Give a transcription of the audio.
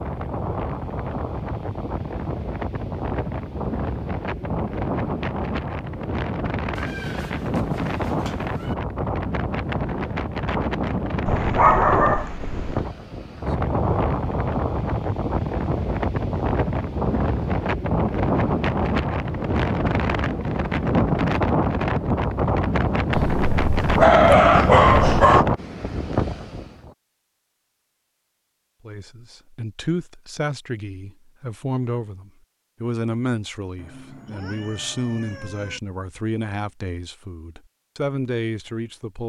And toothed sastrugi have formed over them. It was an immense relief, and we were soon in possession of our 3.5 days' food. 7 days to reach the pole.